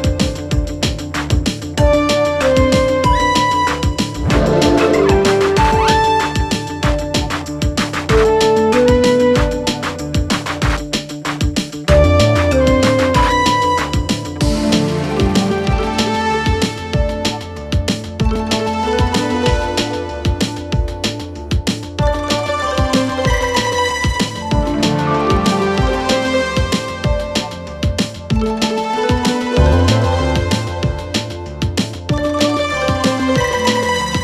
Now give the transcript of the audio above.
(no speech)